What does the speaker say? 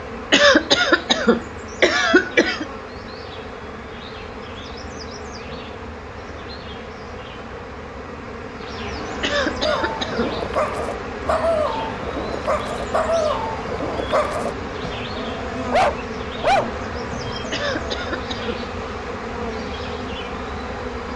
(no speech)